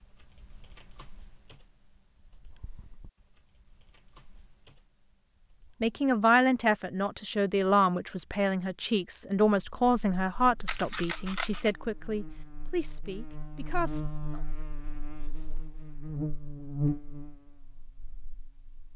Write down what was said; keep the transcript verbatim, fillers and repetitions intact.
Making a violent effort not to show the alarm which was paling her cheeks and almost causing her heart to stop beating, she said quickly, "Please speak, because..."